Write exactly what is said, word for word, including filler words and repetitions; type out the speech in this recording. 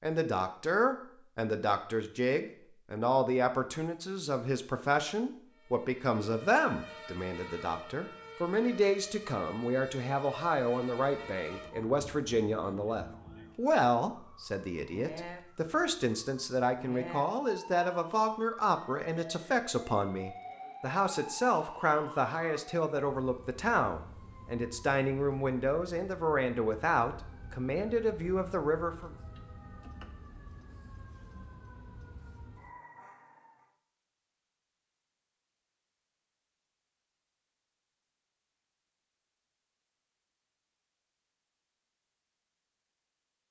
and the doctor, and the doctor's jig, and all the opportunities of his profession? What becomes of them?" demanded the doctor. "For many days to come we are to have Ohio on the right bank and West Virginia on the left." "Well," said the Idiot, "the first instance that I can recall is that of a Wagner opera and its effects upon me. The house itself crowned the highest hill that overlooked the town, and its dining room windows and the veranda without commanded a view of the river for